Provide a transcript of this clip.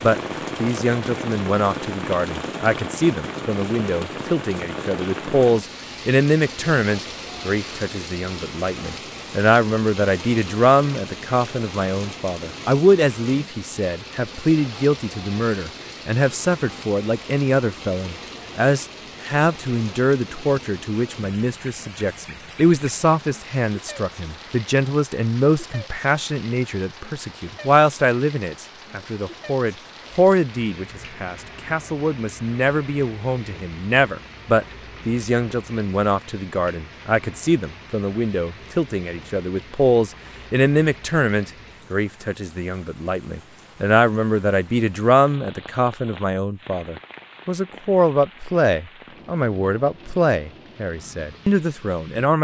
But these young gentlemen went off to the garden. I could see them from the window, tilting at each other with poles in a mimic tournament. Grief touches the young but lightly. And I remember that I beat a drum at the coffin of my own father. I would, as lief, he said, have pleaded guilty to the murder, and have suffered for it like any other felon, as have to endure the torture to which my mistress subjects me. It was the softest hand that struck him, the gentlest and most compassionate nature that persecuted. Whilst I live in it, after the horrid deed which has passed, Castlewood must never be a home to him, never. But these young gentlemen went off to the garden. I could see them from the window, tilting at each other with poles in a mimic tournament. Grief touches the young but lightly. And I remember that I beat a drum at the coffin of my own father. It was a quarrel about play. On my word, about play, Harry said. Under the throne, and on